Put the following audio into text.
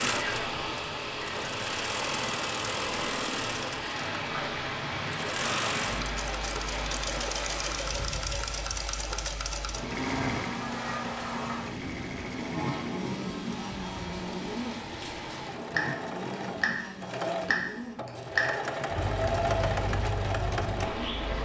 (no speech)